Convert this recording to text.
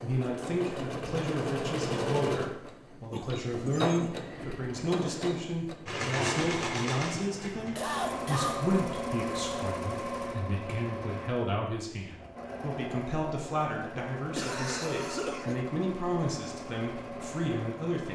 He might think that the pleasure of riches is vulgar, while the pleasure of learning, if it brings no distinction, no smoke and nonsense to them. Miss Gwent, he exclaimed, and mechanically held out his hand. Will be compelled to flatter divers of his slaves, and make many promises to them of freedom and other things.